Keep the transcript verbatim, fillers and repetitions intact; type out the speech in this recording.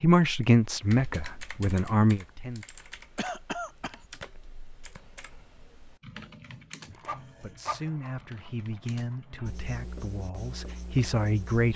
He marched against Mecca with an army of ten. But soon after he began to attack the walls, he saw a great